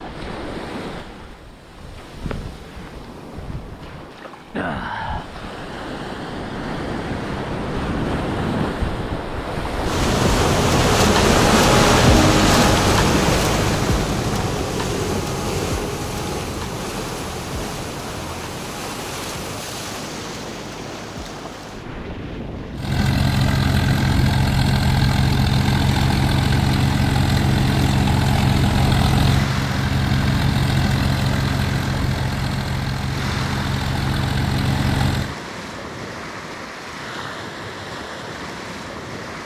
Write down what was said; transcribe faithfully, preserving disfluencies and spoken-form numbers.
(no speech)